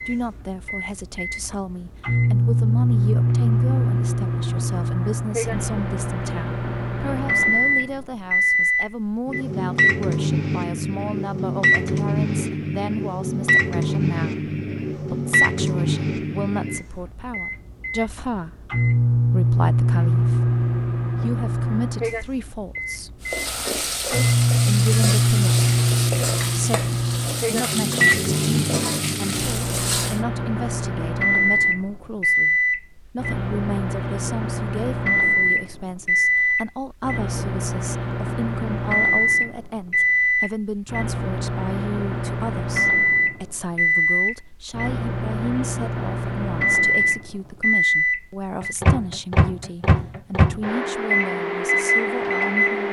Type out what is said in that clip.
Do not therefore hesitate to sell me, and with the money you obtain go and establish yourself in business in some distant town. Perhaps no leader of the house was ever more devoutly worshipped by a small number of adherents than was Mr. Gresham now. But such worship will not support power. Jafar, replied the Caliph, you have committed 3 faults. First, in giving the permission. Second, in not mentioning its evil. And third, in not investigating the matter more closely. Nothing remains of the sums you gave me for your expenses, and all other sources of income are also at end, having been transferred by you to others. At sight of the gold, Shah Ibrahim set off at once to execute the commission, were of astonishing beauty, and between each window was a silver arm